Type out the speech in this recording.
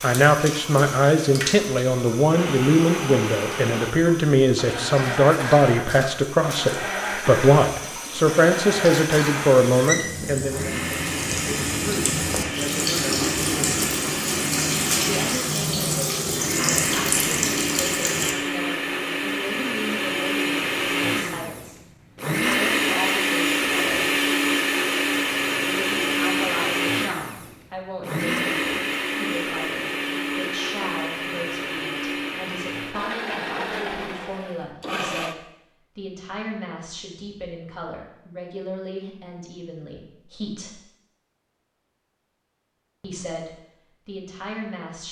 I now fixed my eyes intently on the one illumined window, and it appeared to me as if some dark body passed across it. But what? Sir Francis hesitated for a moment, and then... The entire mass should deepen in color, regularly and evenly. Heat. He said, the entire mass